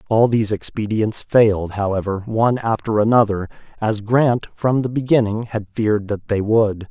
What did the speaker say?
All these expedients failed, however, one after another, as Grant from the beginning had feared that they would.